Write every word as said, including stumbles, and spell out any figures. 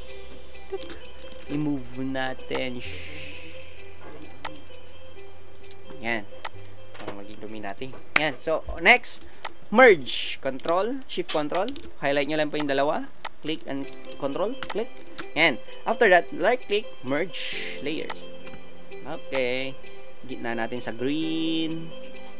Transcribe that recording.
I-move natin. Yan. Para maging Illuminati. Yan. So, next. Merge. Control. Shift control. Highlight nyo lang po yung dalawa. Click and control. Click. Yan. After that, right click. Merge layers. Okay. Gitna natin sa green.